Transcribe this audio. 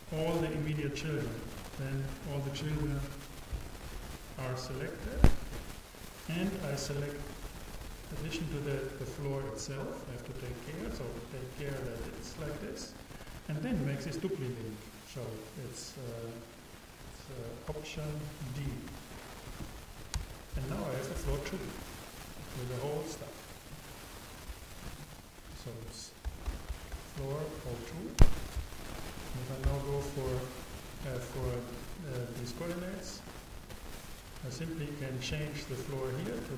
all the immediate children. Then all the children are selected, and I select, in addition to the floor itself, I have to take care, so take care that it's like this, and then make this dupli link. So it's option D. And now I have the floor tree with the whole stuff. So it's floor O2. If I now go for these coordinates, I simply can change the floor here to